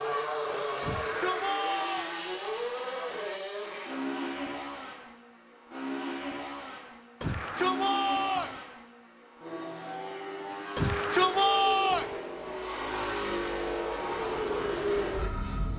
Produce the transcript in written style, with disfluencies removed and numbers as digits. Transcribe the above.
Two more!